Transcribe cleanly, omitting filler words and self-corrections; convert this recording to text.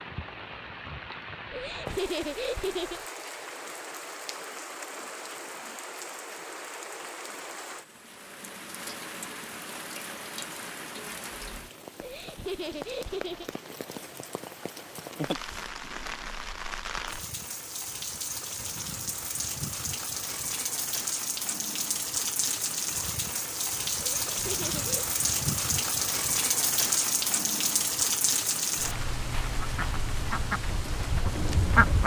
(no speech)